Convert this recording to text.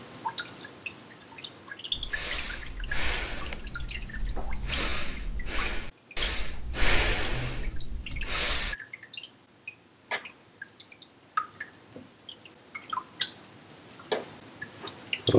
(no speech)